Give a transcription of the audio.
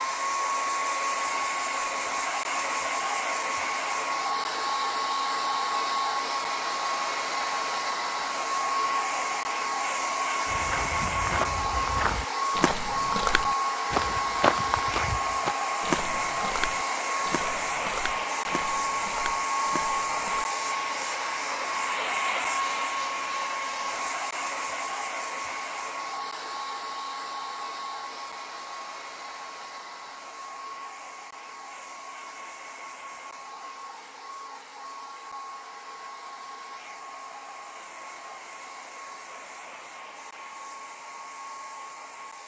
(no speech)